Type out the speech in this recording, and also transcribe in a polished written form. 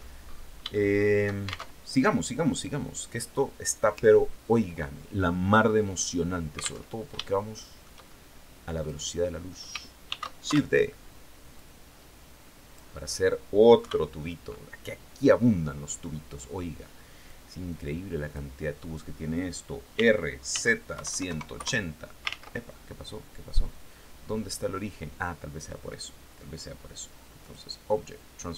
Sigamos, que esto está, pero oigan, la mar de emocionante, sobre todo porque vamos a la velocidad de la luz. Shift D para hacer otro tubito, que aquí abundan los tubitos, oiga, es increíble la cantidad de tubos que tiene esto. RZ180. Epa, ¿qué pasó? ¿Dónde está el origen? Ah, tal vez sea por eso, Entonces, Object, Transform.